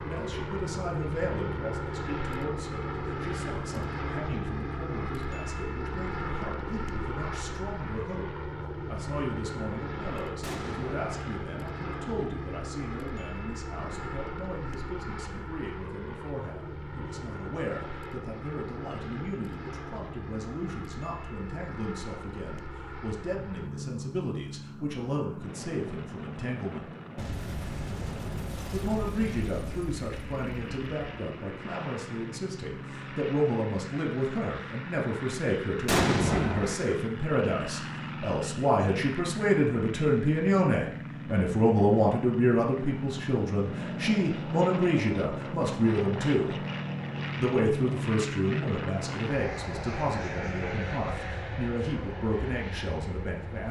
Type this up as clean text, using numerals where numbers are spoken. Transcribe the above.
Now she put aside her veil and pressed to stoop towards him. She saw something hanging from the corner of his basket, which made her heart leap with a much stronger hope. I saw you this morning at Bellows. If you had asked me then, I could have told you that I see no man in this house without knowing his business and agreeing with him beforehand. He was not aware that that very delight and immunity which prompted resolutions not to entangle himself again was deadening the sensibilities which alone could save him from entanglement. But Mona Brigida threw such planning into the background by clamorously insisting that Romola must live with her and never forsake her till she had seen her safe in paradise. Else why had she persuaded her to turn Piagnone? And if Romola wanted to rear other people's children, she, Mona Brigida, must rear them too. The way through the first room, where a basket of eggs was deposited on the open hearth, near a heap of broken eggshells and a bank of